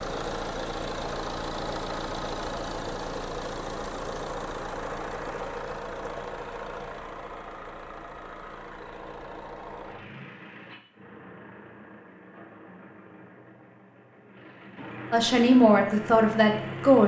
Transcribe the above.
Blush anymore at the thought of that ghost.